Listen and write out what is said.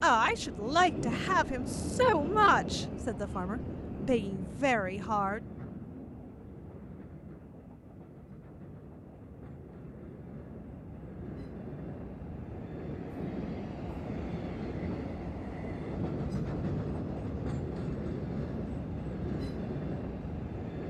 I should like to have him so much, said the farmer, begging very hard.